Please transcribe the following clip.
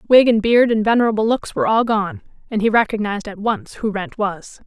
Wig and beard and venerable looks were all gone, and he recognized at once who Wrent was.